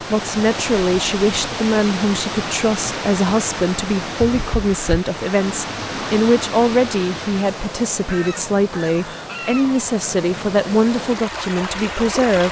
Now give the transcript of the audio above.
but naturally she wished the man whom she could trust as a husband to be wholly cognizant of events in which already he had participated slightly. Any necessity for that wonderful document to be preserved